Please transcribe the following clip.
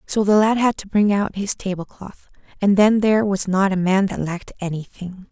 So the lad had to bring out his tablecloth, and then there was not a man that lacked anything.